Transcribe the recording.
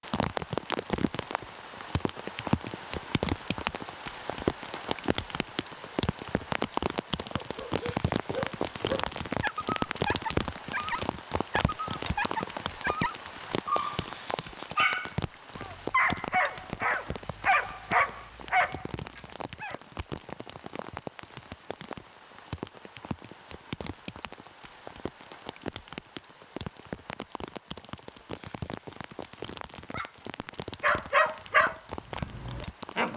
(no speech)